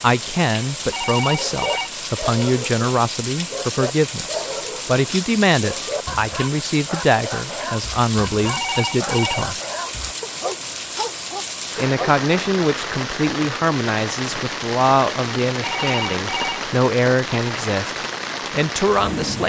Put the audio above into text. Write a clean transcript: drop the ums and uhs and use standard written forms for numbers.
I can but throw myself upon your generosity for forgiveness. But if you demand it, I can receive the dagger as honorably as did Otar." In a cognition which completely harmonizes with the law of the understanding, no error can exist. "And Turan the slave